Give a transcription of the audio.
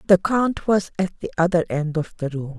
The count was at the other end of the room.